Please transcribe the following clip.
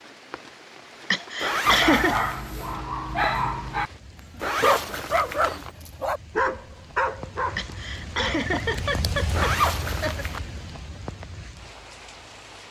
(no speech)